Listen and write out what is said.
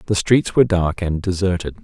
The streets were dark and deserted.